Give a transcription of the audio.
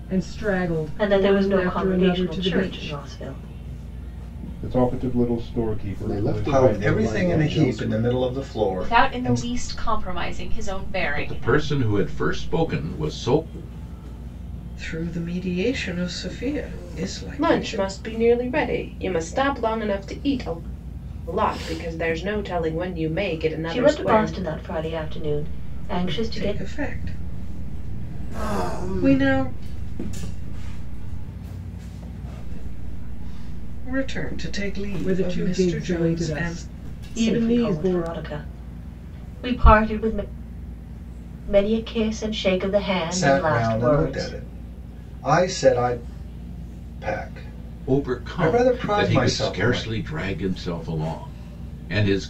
and straggled, and that there was no congregational church in Rossville. The talkative little storekeeper piled everything in a heap in the middle of the floor, without in the least compromising his own bearing. But the person who had first spoken was so... Through the mediation of Sophia, is like... Lunch must be nearly ready. You must stop long enough to eat a lot, because there's no telling when you may get another She went to Boston that Friday afternoon, anxious to take effect. We now... return to take leave of Mr. Jones and even these Veronica. We parted with many a kiss and shake of the hand and last words. Looked at it. I said I'd pack. Overcome that he could scarcely drag himself along, and his